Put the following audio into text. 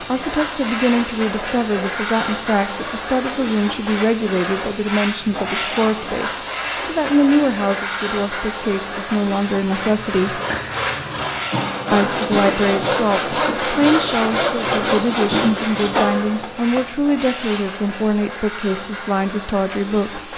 Architects are beginning to rediscover the forgotten fact that the stud of a room should be regulated by the dimensions of its floor space, so that in the newer houses the dwarf bookcase is no longer a necessity. As to the library itself, plain shelves filled with good editions and good bindings are more truly decorative than ornate bookcases lined with tawdry books.